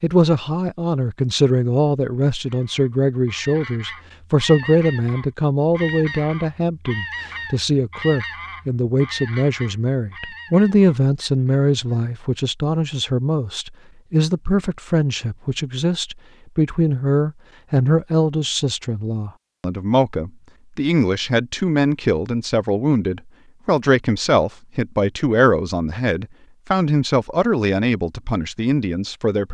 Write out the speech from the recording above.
It was a high honor, considering all that rested on Sir Gregory's shoulders, for so great a man to come all the way down to Hampton to see a clerk in the Weights and Measures married. One of the events in Mary's life which astonishes her most is the perfect friendship which exists between her and her eldest sister-in-law. Of Mocha, the English had 2 men killed and several wounded, while Drake himself, hit by 2 arrows on the head, found himself utterly unable to punish the Indians for their